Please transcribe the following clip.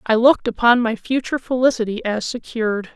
I looked upon my future felicity as secured.